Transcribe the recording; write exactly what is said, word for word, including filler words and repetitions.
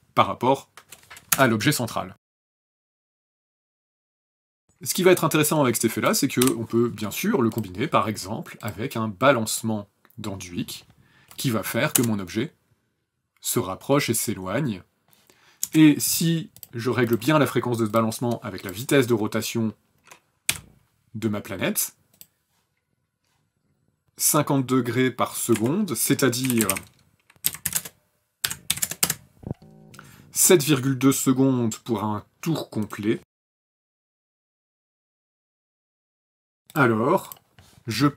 par rapport à l'objet central. Ce qui va être intéressant avec cet effet-là, c'est qu'on peut bien sûr le combiner, par exemple, avec un balancement d'Anduyck, qui va faire que mon objet se rapproche et s'éloigne. Et si je règle bien la fréquence de ce balancement avec la vitesse de rotation de ma planète, cinquante degrés par seconde, c'est-à-dire sept virgule deux secondes pour un tour complet, alors je